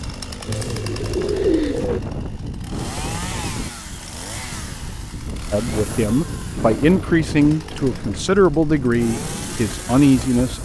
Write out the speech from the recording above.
With him by increasing to a considerable degree his uneasiness